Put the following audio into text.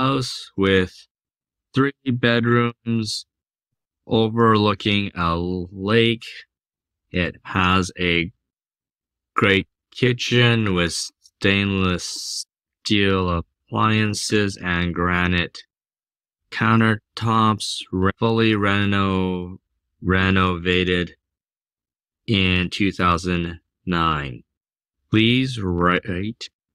house with 3 bedrooms overlooking a lake. It has a great kitchen with stainless steel appliances and granite countertops, fully renovated in 2009. Please rate